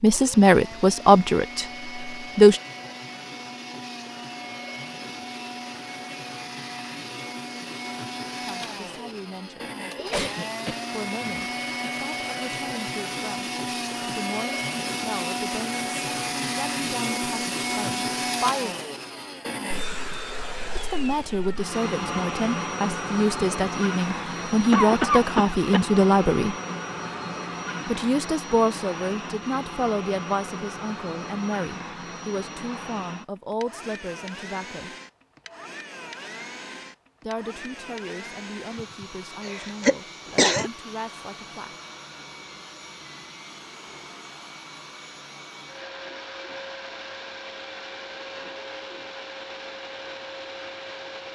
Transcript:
Mrs. Merritt was obdurate, though "What's the matter with the servants, Norton?" asked Eustace that evening, when he brought the coffee into the library. But Eustace Borlsover did not follow the advice of his uncle and Mary. He was too fond of old slippers and tobacco. There are the 2 terriers and the underkeeper's Irish mongrel that want to rats like a flat.